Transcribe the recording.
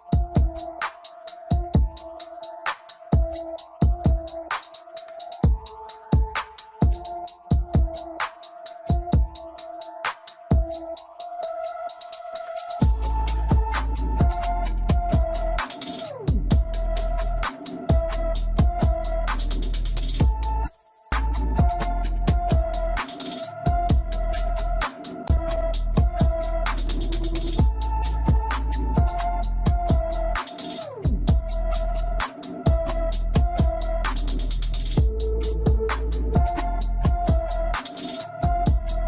(no speech)